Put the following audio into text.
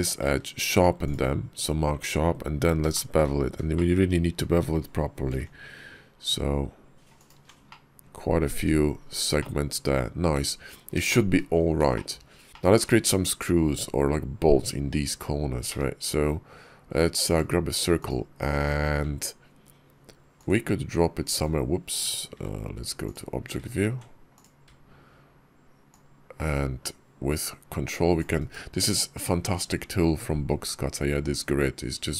this edge, sharpen them, so mark sharp, and then let's bevel it. And we really need to bevel it properly. So quite a few segments there. Nice. It should be all right. Now let's create some screws or like bolts in these corners, right? So let's grab a circle and we could drop it somewhere. Whoops. Let's go to object view. And with control we can, this is a fantastic tool from Boxcutter. Yeah, this grid is just